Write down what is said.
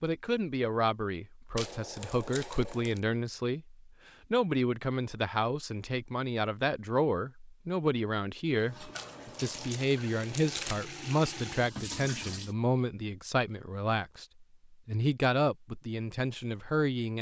"But it couldn't be a robbery," protested Hooker quickly and earnestly. "Nobody would come into the house and take money out of that drawer. Nobody around here." This behavior on his part must attract attention the moment the excitement relaxed, and he got up with the intention of hurrying